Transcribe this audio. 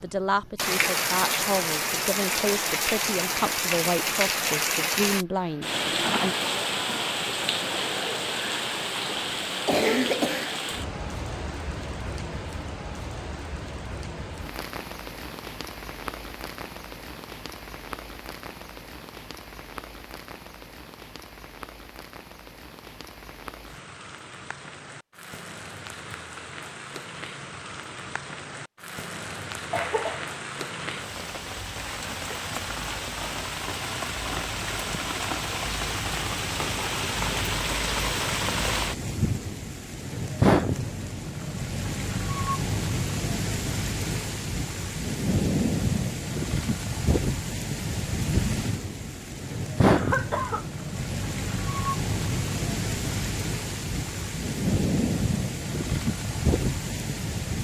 The dilapidated thatched hovels had given place to pretty and comfortable white cottages with green blinds and